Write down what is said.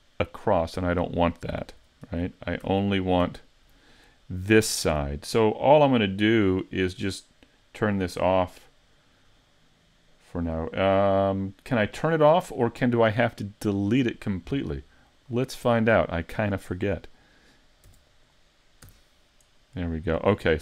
across, and I don't want that, right? I only want this side. So all I'm going to do is just turn this off for now. Can I turn it off, or do I have to delete it completely? Let's find out. I kind of forget. There we go. Okay,